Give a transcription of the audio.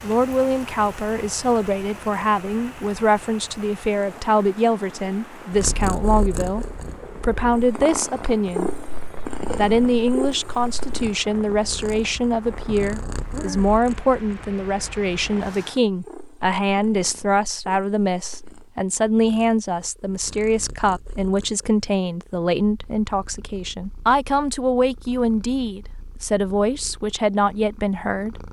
Lord William Cowper is celebrated for having, with reference to the affair of Talbot Yelverton, Viscount Longueville, propounded this opinion, that in the English Constitution the restoration of a peer is more important than the restoration of a king. A hand is thrust out of the mist, and suddenly hands us the mysterious cup in which is contained the latent intoxication. "I come to awake you indeed," said a voice which had not yet been heard.